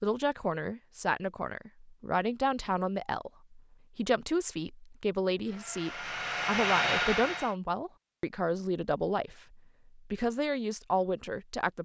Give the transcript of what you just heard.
Little Jack Horner sat in a corner, riding downtown on the L. He jumped to his feet, gave a lady his seat. I'm alive, but don't it sound well? Streetcars lead a double life, because they are used all winter to act the